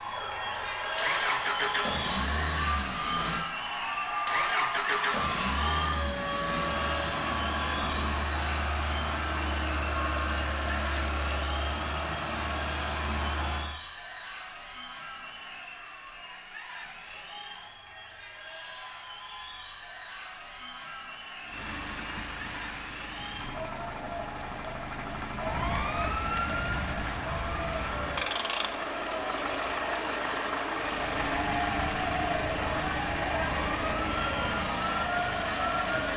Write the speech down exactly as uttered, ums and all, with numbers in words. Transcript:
(no speech)